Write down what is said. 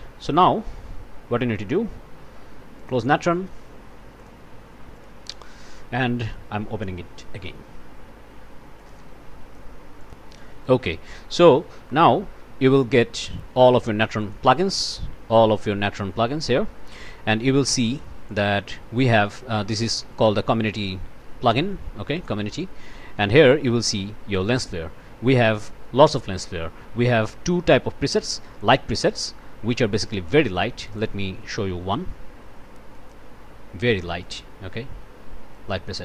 So now what you need to do, close Netrun, and I'm opening it again. Okay, so now you will get all of your Netrun plugins, here, and you will see that we have this is called the community plugin, okay, community, and here you will see your lens flare. We have lots of lens flare. We have two type of presets, light presets, which are basically very light. Let me show you one. Very light, okay, light preset.